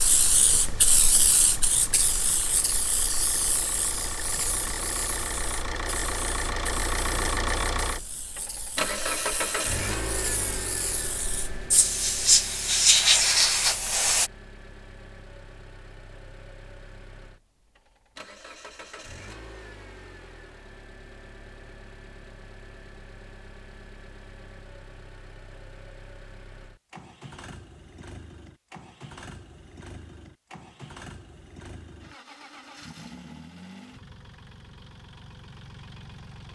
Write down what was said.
(no speech)